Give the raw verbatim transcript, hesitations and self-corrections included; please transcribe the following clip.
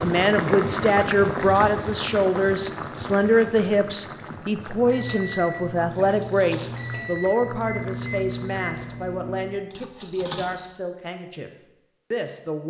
A man of good stature, broad at the shoulders, slender at the hips, he poised himself with athletic grace, the lower part of his face masked by what Lanyard took to be a dark silk handkerchief. This, the